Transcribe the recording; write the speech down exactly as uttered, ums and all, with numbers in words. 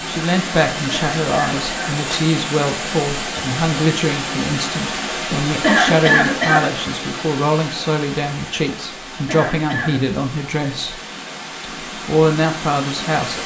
She leant back and shut her eyes, and the tears welled forth and hung glittering for an instant on shuddering eyelashes before rolling slowly down her cheeks and dropping unheeded on her dress. All in our Father's house